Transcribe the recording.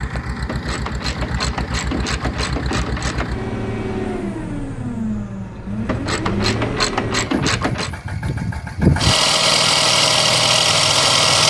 (no speech)